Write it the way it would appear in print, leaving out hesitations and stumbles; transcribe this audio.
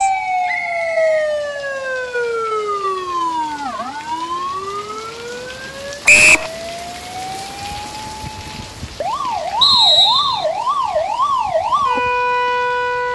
(no speech)